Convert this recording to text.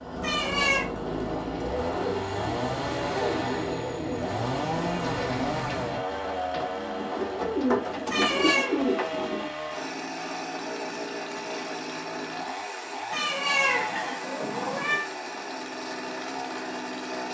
(no speech)